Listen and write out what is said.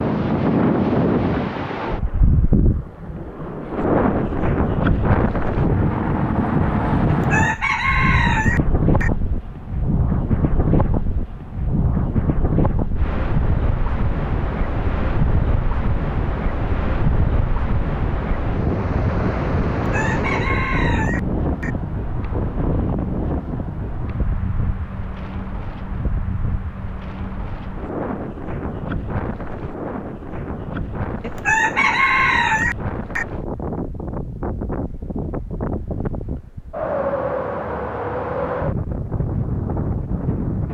(no speech)